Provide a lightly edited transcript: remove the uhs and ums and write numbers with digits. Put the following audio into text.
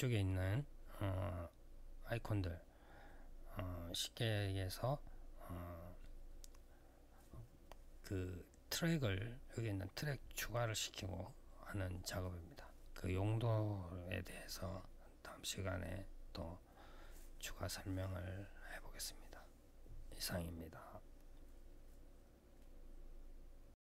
앞쪽에 있는 아이콘들 쉽게 얘기해서 그 트랙을 여기 있는 트랙 추가를 시키고 하는 작업입니다. 그 용도에 대해서 다음 시간에 또 추가 설명을 해보겠습니다. 이상입니다.